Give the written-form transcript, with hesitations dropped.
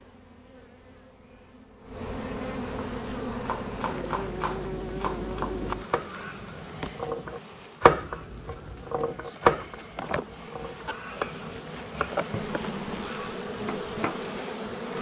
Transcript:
(no speech)